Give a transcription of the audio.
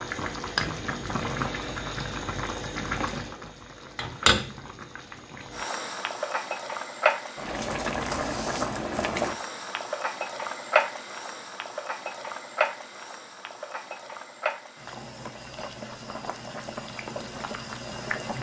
(no speech)